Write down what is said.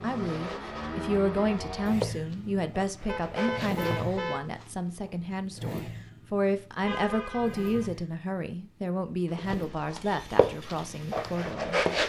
I believe, if you are going to town soon, you had best pick up any kind of an old one at some second-hand store, for if I'm ever called to use it in a hurry, there won't be the handlebars left after crossing the corridor.